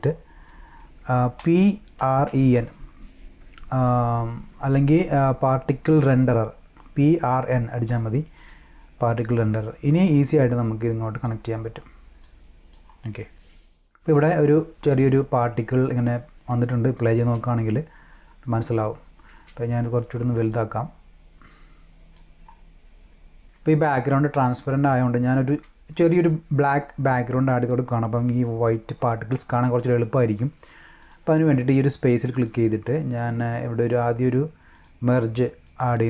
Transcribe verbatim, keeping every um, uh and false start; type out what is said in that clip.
P R E N അല്ലെങ്കിൽ particle റെൻഡറർ P R N അടിച്ചാൽ മതി, പാർട്ടിക്കിൾ റെൻഡറർ. ഇനി ഈസി ആയിട്ട് നമുക്ക് ഇങ്ങോട്ട് കണക്ട് ചെയ്യാൻ പറ്റും. ഓക്കെ, അപ്പോൾ ഇവിടെ ഒരു ചെറിയൊരു പാർട്ടിക്കിൾ ഇങ്ങനെ വന്നിട്ടുണ്ട്. പ്ലേ ചെയ്ത് നോക്കുകയാണെങ്കിൽ മനസ്സിലാവും. അപ്പോൾ ഞാൻ കുറച്ചുകൂടി ഒന്ന് വലുതാക്കാം. ഇപ്പോൾ ഈ ബാക്ക്ഗ്രൗണ്ട് ട്രാൻസ്പെറൻ്റ് ആയതുകൊണ്ട് ഞാനൊരു ചെറിയൊരു ബ്ലാക്ക് ബാക്ക്ഗ്രൗണ്ട് ആഡ് ചെയ്ത് കൊടുക്കുകയാണ്. അപ്പം ഈ വൈറ്റ് പാർട്ടിക്കിൾസ് കാണാൻ കുറച്ച് എളുപ്പമായിരിക്കും. അപ്പോൾ അതിന് വേണ്ടിയിട്ട് ഈ ഒരു സ്പേസിൽ ക്ലിക്ക് ചെയ്തിട്ട് ഞാൻ ഇവിടെ ഒരു ആദ്യം ഒരു മെർജ് ആഡ്